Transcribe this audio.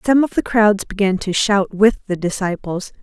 Some of the crowds began to shout with the disciples,